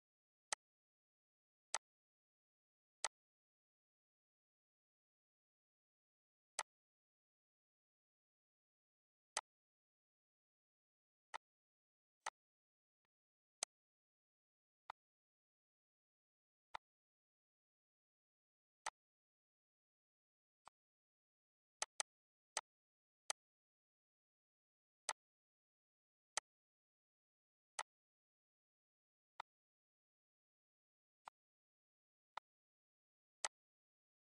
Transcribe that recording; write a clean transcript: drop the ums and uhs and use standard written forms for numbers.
(no speech)